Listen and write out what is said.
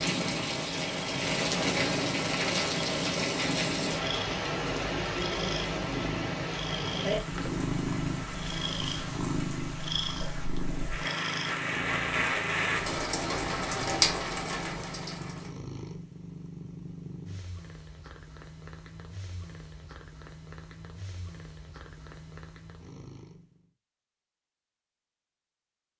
(no speech)